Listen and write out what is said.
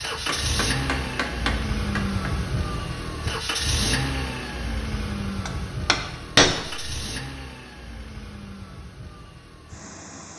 (no speech)